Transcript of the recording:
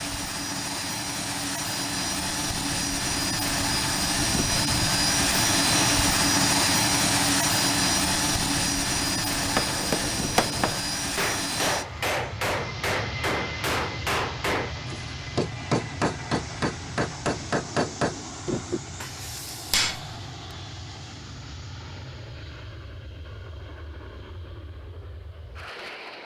(no speech)